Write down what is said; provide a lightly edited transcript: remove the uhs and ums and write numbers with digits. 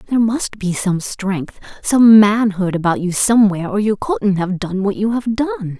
There must be some strength, some manhood about you somewhere, or you couldn't have done what you have done.